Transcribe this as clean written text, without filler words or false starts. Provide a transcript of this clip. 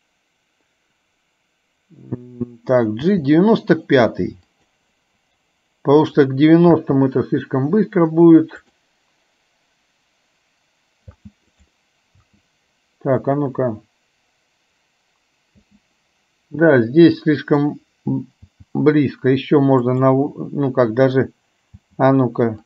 Так, G95. Потому что к 90-му это слишком быстро будет. Так, а ну-ка. Да, здесь слишком близко. Еще можно на... Ну как, даже... А ну-ка.